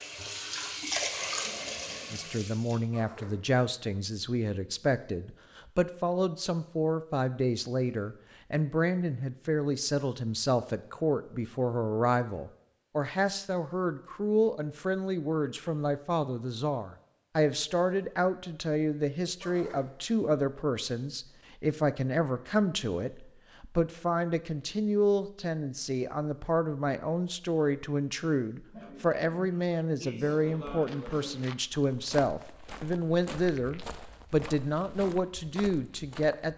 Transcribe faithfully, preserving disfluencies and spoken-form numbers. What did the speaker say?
Easter the morning after the joustings, as we had expected, but followed some four or five days later, and Brandon had fairly settled himself at court before her arrival. Or hast thou heard cruel, unfriendly words from thy father the Tsar? I have started out to tell you the history of two other persons, if I can ever come to it, but find a continual tendency on the part of my own story to intrude, for every man is a very important personage to himself. Ivan went thither, but did not know what to do to get at